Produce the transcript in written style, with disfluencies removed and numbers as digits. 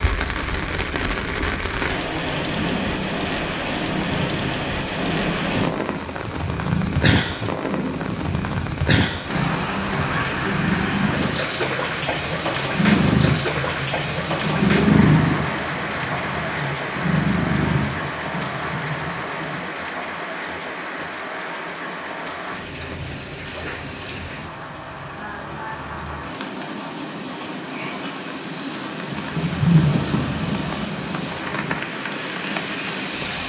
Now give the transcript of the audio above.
(no speech)